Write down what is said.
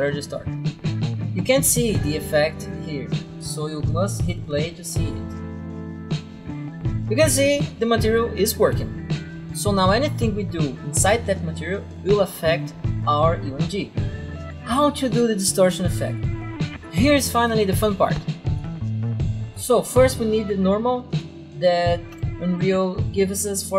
Let's start. You can't see the effect here, so you must hit play to see it. You can see the material is working. So now anything we do inside that material will affect our UMG. How to do the distortion effect? Here's finally the fun part. So first we need the normal that Unreal gives us for